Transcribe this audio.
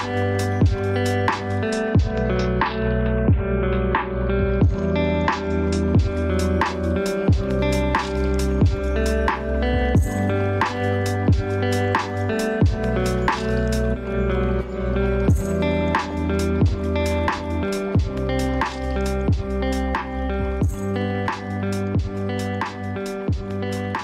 (no speech)